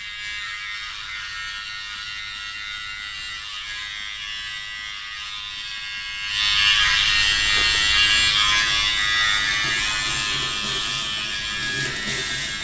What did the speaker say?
(no speech)